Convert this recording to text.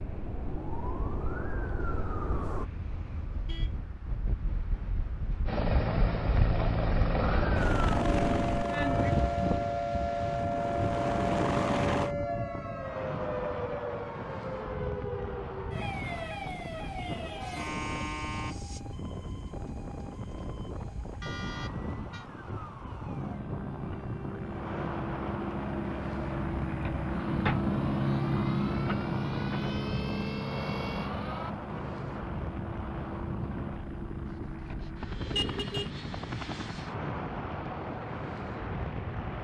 (no speech)